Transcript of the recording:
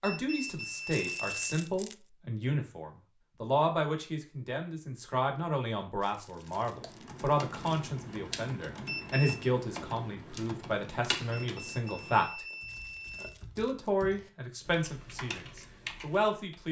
Our duties to the state are simple and uniform. The law by which he is condemned is inscribed not only on brass or marble, but on the conscience of the offender, and his guilt is calmly proved by the testimony of a single fact. Dilatory and expensive proceedings. The wealthy plead